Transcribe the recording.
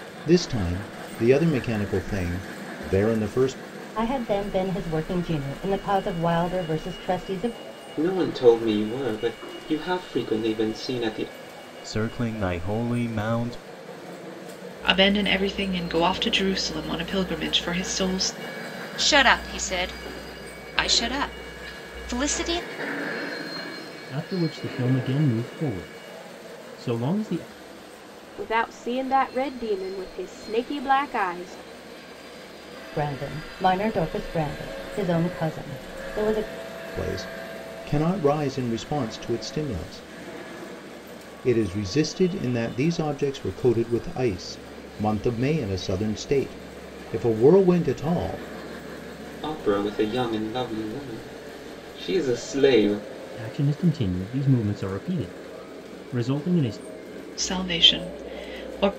This time, the other mechanical thing, there in the first... I had then been his working junior in the cause of Wilder versus Trustees of... No one told me you were, but you have frequently been seen at the... Circling thy holy mount. Abandon everything and go off to Jerusalem on a pilgrimage for his soul's... Shut up, he said. I shut up. Felicity? After which the film again moved forward. So long as the... Without seeing that red demon with his snaky black eyes. Brandon, Minor Dorcas Brandon, his own cousin. There was a... place cannot rise in response to its stimulus. It is resisted in that these objects were coated with ice, month of May in a southern state. If a whirlwind at all... Opera with a young and lovely woman. She is a slave. Action is continued, these movements are repeated, resulting in a... Salvation. Or...